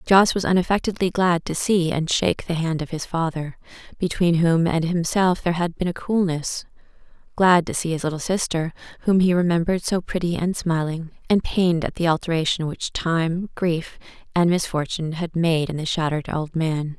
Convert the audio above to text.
Jos was unaffectedly glad to see and shake the hand of his father, between whom and himself there had been a coolness. Glad to see his little sister, whom he remembered so pretty and smiling, and pained at the alteration which time, grief, and misfortune had made in the shattered old man.